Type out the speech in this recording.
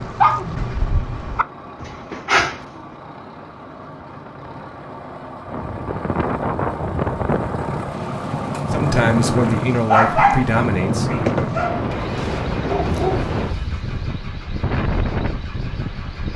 Sometimes when the inner life predominates.